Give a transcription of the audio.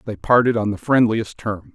They parted on the friendliest terms.